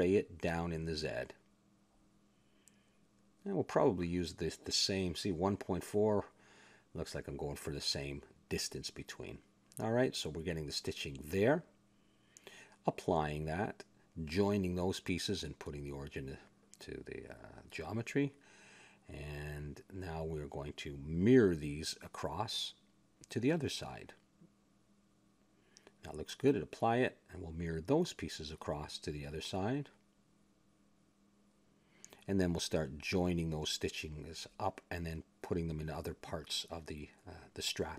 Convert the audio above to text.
lay it down in the Z. And we'll probably use the same, see 1.4, looks like I'm going for the same distance between. All right, so we're getting the stitching there, applying that, joining those pieces and putting the origin to the geometry. And now we're going to mirror these across to the other side. That looks good. Apply it, and we'll mirror those pieces across to the other side. And then we'll start joining those stitchings up and then putting them in other parts of the strap.